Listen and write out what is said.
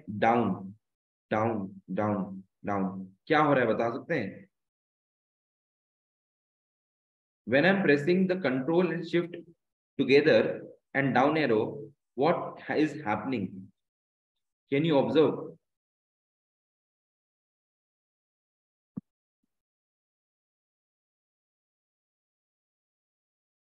Down down down down, क्या हो रहा है बता सकते हैं? When I'm pressing the control and shift together and down arrow, what is happening? Can you observe?